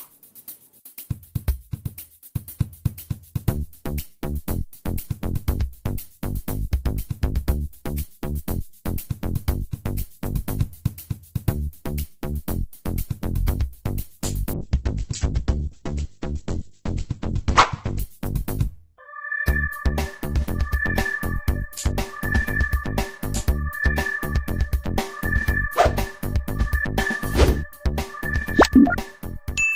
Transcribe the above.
(no speech)